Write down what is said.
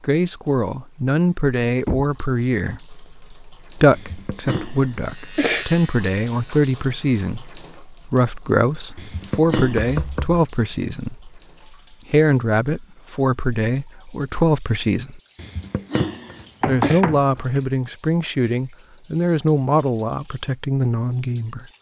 Gray squirrel, none per day or per year. Duck, except wood duck, 10 per day or 30 per season. Ruffed grouse, 4 per day, 12 per season. Hare and rabbit, 4 per day or 12 per season. There is no law prohibiting spring shooting, and there is no model law protecting the non-game bird.